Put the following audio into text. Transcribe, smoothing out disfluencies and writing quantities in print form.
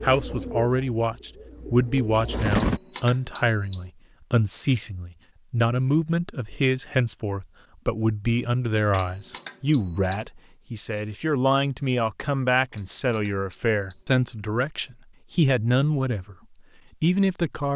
House was already watched, would be watched now, untiringly, unceasingly. Not a movement of his henceforth but would be under their eyes. "You rat," he said, "if you're lying to me I'll come back and settle your affair." Sense of direction he had none whatever. Even if the car